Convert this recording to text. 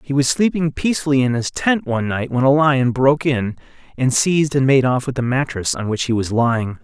He was sleeping peacefully in his tent one night when a lion broke in and seized and made off with the mattress on which he was lying.